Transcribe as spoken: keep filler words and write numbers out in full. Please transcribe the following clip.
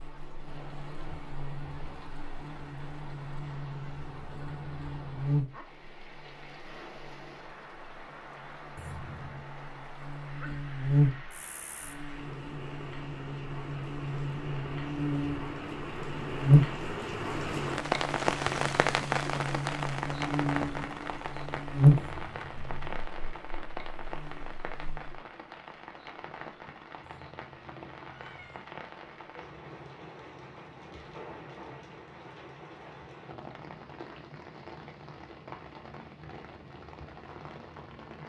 (no speech)